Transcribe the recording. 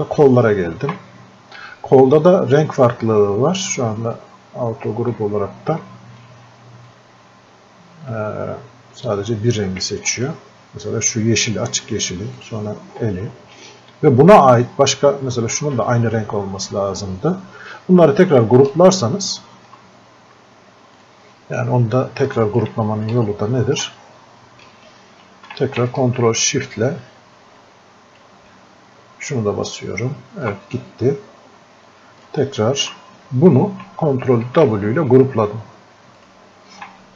kollara geldim. Kolda da renk farklılığı var. Şu anda auto grup olarak da sadece bir rengi seçiyor. Mesela şu yeşili, açık yeşili, sonra eli. Ve buna ait başka, mesela şunun da aynı renk olması lazımdı. Bunları tekrar gruplarsanız, yani onu da tekrar gruplamanın yolu da nedir? Tekrar Ctrl Shift ile şunu da basıyorum. Evet, gitti. Tekrar bunu Ctrl W ile grupladım.